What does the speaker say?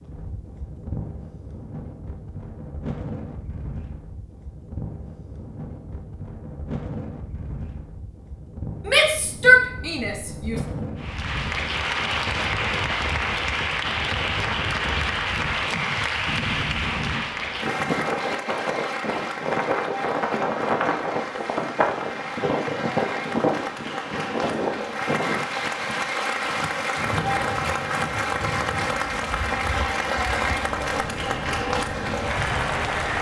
Mr. Penis, you...